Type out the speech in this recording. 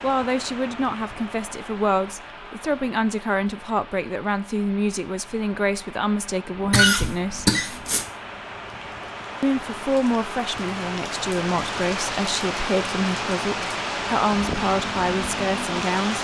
While, though she would not have confessed it for worlds, the throbbing undercurrent of heartbreak that ran through the music was filling Grace with unmistakable homesickness. "Room for 4 more freshmen here next year," remarked Grace as she appeared from her closet, her arms piled high with skirts and gowns.